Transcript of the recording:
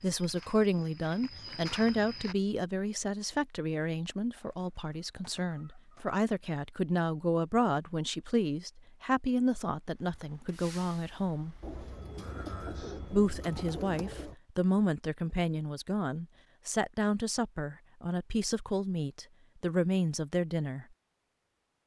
This was accordingly done, and turned out to be a very satisfactory arrangement for all parties concerned, for either cat could now go abroad when she pleased, happy in the thought that nothing could go wrong at home. Booth and his wife, the moment their companion was gone, sat down to supper on a piece of cold meat, the remains of their dinner.